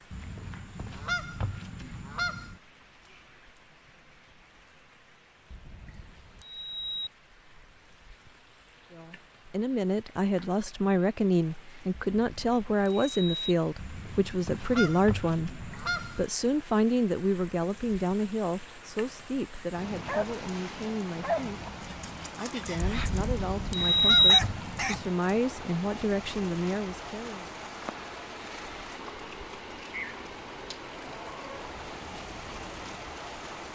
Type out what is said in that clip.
In a minute I had lost my reckoning, and could not tell where I was in the field, which was a pretty large one; but soon finding that we were galloping down a hill so steep that I had trouble in retaining my feet, I began, not at all to my comfort, to surmise in what direction the mare was carrying us.